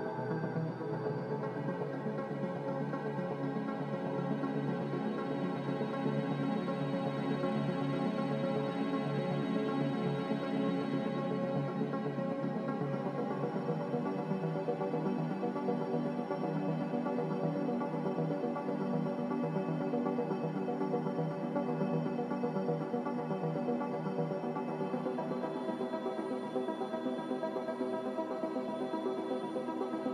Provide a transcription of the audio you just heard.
(no speech)